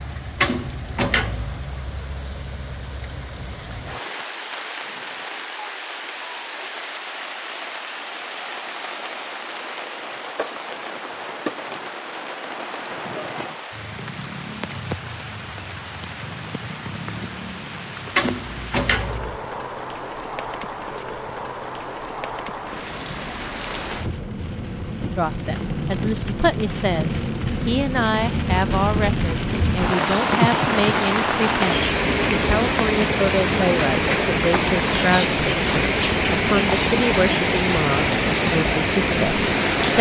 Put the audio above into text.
Drop them. As Mr. Putney says, he and I have our record, and we don't have to make any pretense to California photo playwrights, says Crabtree, a perversity-worshipping moron from San Francisco.